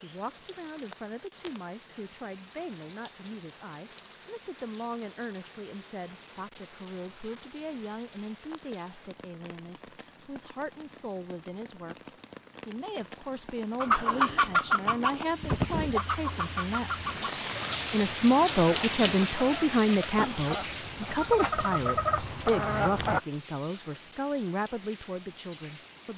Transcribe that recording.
He walked around in front of the two mice, who tried vainly not to meet his eye, looked at them long and earnestly, and said, Dr. Carew proved to be a young and enthusiastic alienist, whose heart and soul was in his work. He may, of course, be an old police pensioner, and I have been trying to trace him from that. In a small boat which had been towed behind the catboat, a couple of pirates, big, rough-looking fellows, were sculling rapidly toward the children. The